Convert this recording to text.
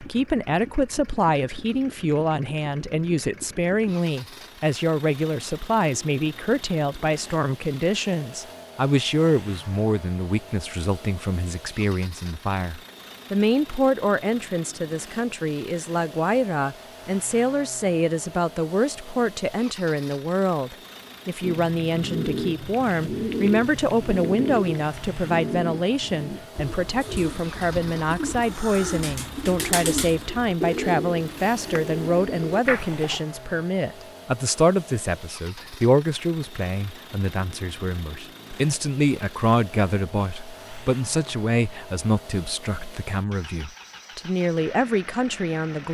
Keep an adequate supply of heating fuel on hand and use it sparingly, as your regular supplies may be curtailed by storm conditions. I was sure it was more than the weakness resulting from his experience in the fire. The main port or entrance to this country is La Guaira, and sailors say it is about the worst port to enter in the world. If you run the engine to keep warm, remember to open a window enough to provide ventilation and protect you from carbon monoxide poisoning. Don't try to save time by traveling faster than road and weather conditions permit. At the start of this episode, the orchestra was playing and the dancers were immersed. Instantly, a crowd gathered about, but in such a way as not to obstruct the camera view. To nearly every country on the globe,